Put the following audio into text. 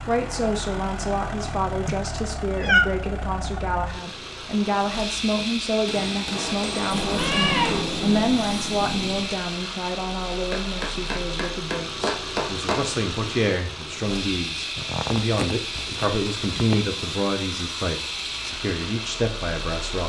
Right so Sir Launcelot his father dressed his spear and brake it upon Sir Galahad. And Galahad smote him so again that he smote down horse and man. And then Launcelot kneeled down and cried on our Lord mercy for his wicked works. There was a rustling portiere of strong deeds, and beyond it, the carpet was continued up the broad easy flight, secured at each step by a brass rod.